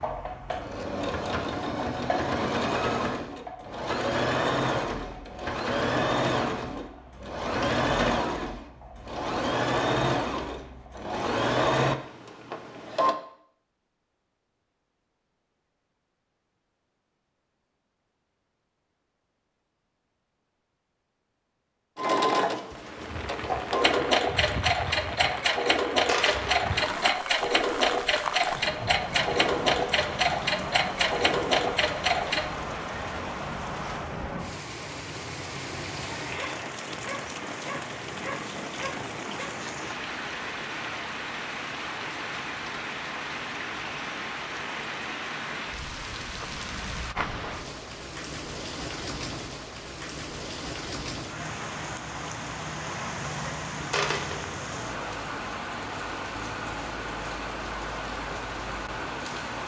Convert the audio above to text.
(no speech)